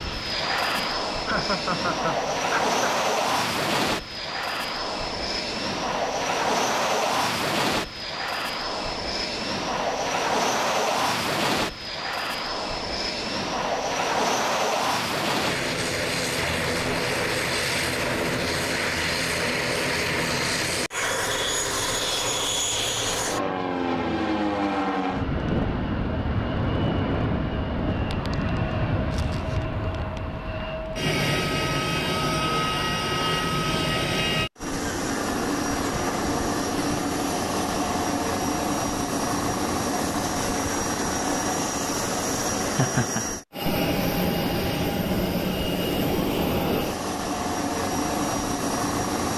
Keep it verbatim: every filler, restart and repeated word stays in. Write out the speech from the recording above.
(no speech)